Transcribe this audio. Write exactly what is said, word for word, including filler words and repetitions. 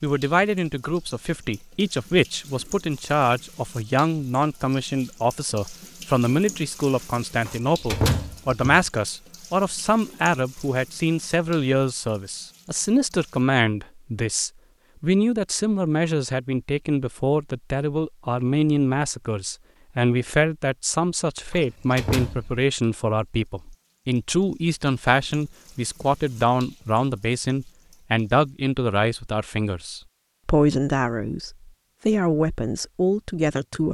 We were divided into groups of fifty, each of which was put in charge of a young non-commissioned officer from the military school of Constantinople or Damascus, or of some Arab who had seen several years' service. A sinister command, this. We knew that similar measures had been taken before the terrible Armenian massacres, and we felt that some such fate might be in preparation for our people. In true Eastern fashion, we squatted down round the basin and dug into the rice with our fingers. Poisoned arrows. They are weapons altogether too